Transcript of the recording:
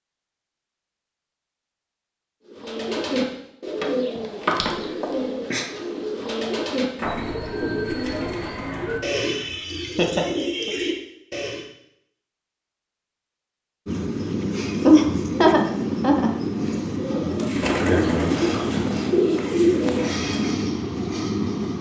(no speech)